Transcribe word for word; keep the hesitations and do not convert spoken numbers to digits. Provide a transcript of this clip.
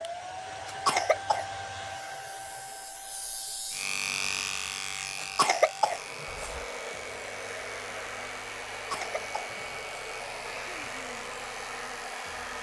(no speech)